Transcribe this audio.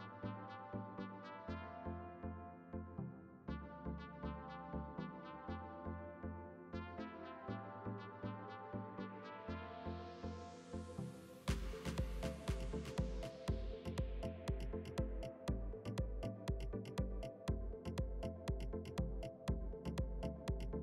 (no speech)